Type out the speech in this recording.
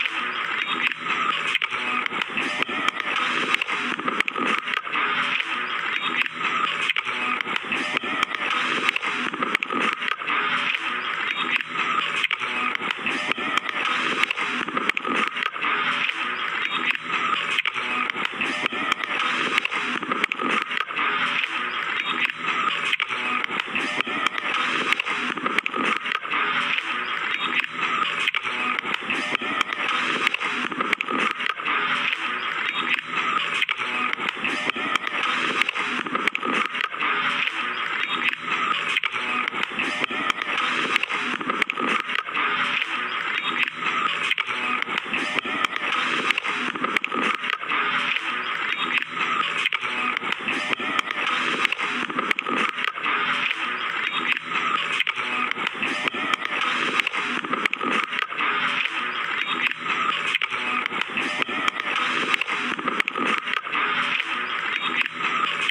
(no speech)